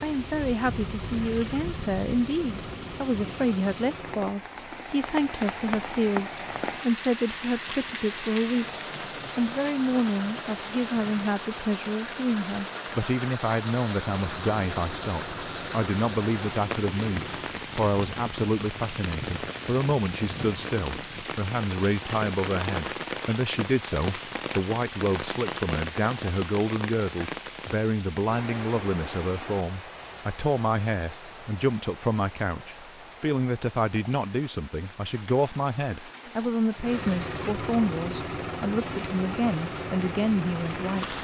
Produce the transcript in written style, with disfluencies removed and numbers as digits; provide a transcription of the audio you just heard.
I am very happy to see you again, sir, indeed. I was afraid you had left Bath. He thanked her for her fears, and said that he had quitted it for a week, and the very morning after his having had the pleasure of seeing her. But even if I had known that I must die if I stopped, I do not believe that I could have moved, for I was absolutely fascinated. For a moment she stood still, her hands raised high above her head, and as she did so, the white robe slipped from her down to her golden girdle, bearing the blinding loveliness of her form. I tore my hair, and jumped up from my couch, feeling that if I did not do something, I should go off my head. I was on the pavement before Thornwalls, and looked at him again, and again he went white.